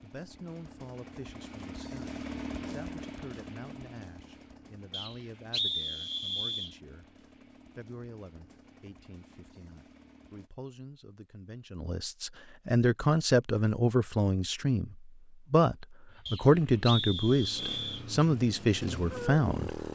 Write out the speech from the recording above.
The best known fall of fishes from the sky is that which occurred at Mountain Ash, in the valley of Aberdare, Glamorganshire, February 11, 1859. The repulsions of the conventionalists and their concept of an overflowing stream. But, according to Dr. Buist, some of these fishes were found,